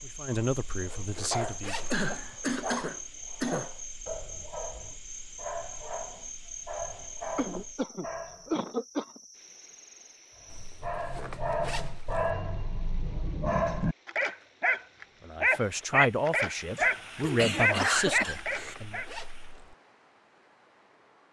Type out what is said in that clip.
We find another proof of the deceit of these. When I first tried authorship, we read by my sister.